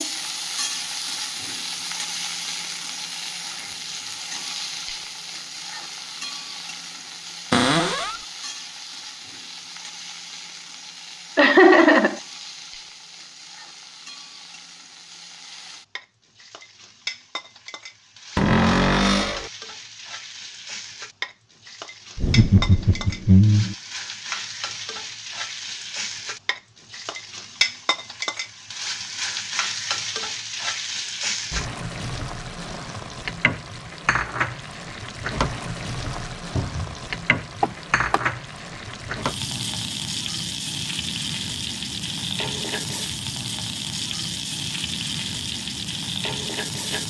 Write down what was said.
(no speech)